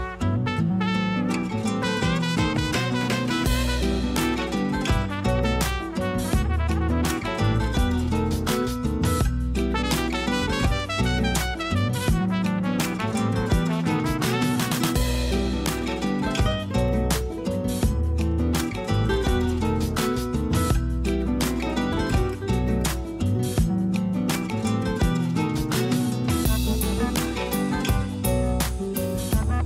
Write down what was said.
(no speech)